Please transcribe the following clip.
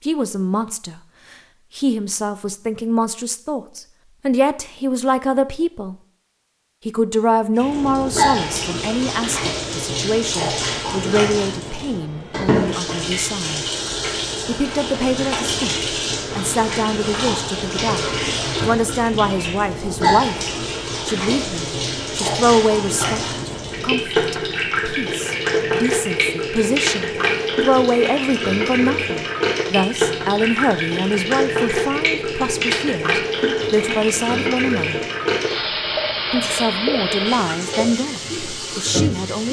He was a monster. He himself was thinking monstrous thoughts, and yet he was like other people. He could derive no moral solace from any aspect of the situation, which radiated pain only on every side. He picked up the paper at his feet and sat down with a wish to think it out, to understand why his wife, should leave him, should throw away respect, comfort, peace, decency, position, throw away everything for nothing. Thus, Alan Hervey and his wife for 5 prosperous years lived by the side of one another, and to serve more to lies than death, if she had only